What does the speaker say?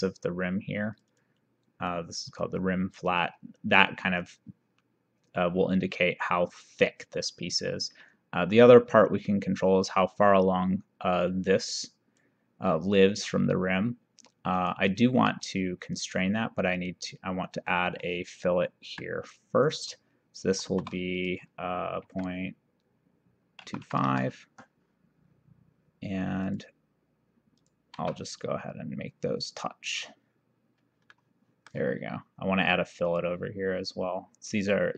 of the rim here. This is called the rim flat. That kind of will indicate how thick this piece is. The other part we can control is how far along this lives from the rim. I do want to constrain that, but I want to add a fillet here first. So this will be 0.25, and I'll just go ahead and make those touch. There we go. I want to add a fillet over here as well. So